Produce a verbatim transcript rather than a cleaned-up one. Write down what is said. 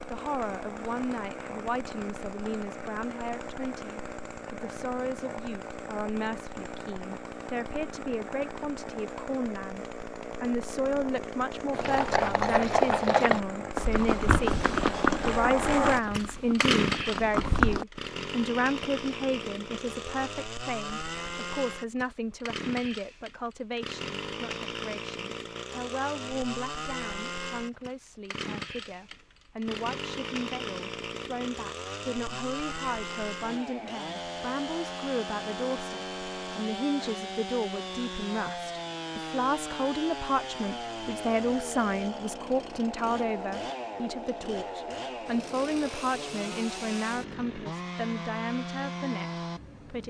The horror of one night, the whiteness of Alina's brown hair at twenty, but the sorrows of youth are unmercifully keen. There appeared to be a great quantity of corn land, and the soil looked much more fertile than it is in general, so near the sea. The rising grounds, indeed, were very few, and around Copenhagen it is a perfect plain. Of course has nothing to recommend it but cultivation, not decoration. Her well-worn black gown clung closely to her figure, and the white shipping veil, thrown back, did not wholly hide her abundant hair. Brambles grew about the doorstep, and the hinges of the door were deep in rust. The flask holding the parchment which they had all signed was corked and tarred over the heat of the torch, unfolding the parchment into a narrow compass than the diameter of the neck, put